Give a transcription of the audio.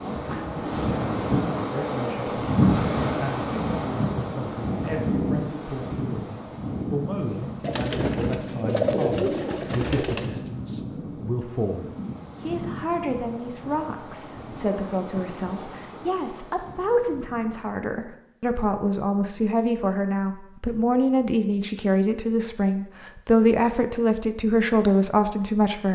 will move and the left side of the column with this assistance will fall. He is harder than these rocks, said the girl to herself. Yes, 1,000 times harder. Her pot was almost too heavy for her now, but morning and evening she carried it to the spring, though the effort to lift it to her shoulder was often too much for her.